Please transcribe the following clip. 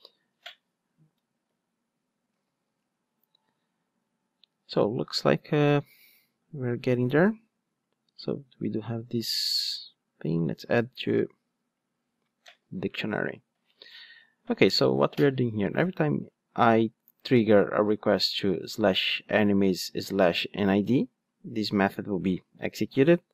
So looks like we're getting there. So we do have this thing. Let's add to dictionary. Okay, so what we are doing here, every time I trigger a request to /enemies/NID, this method will be executed.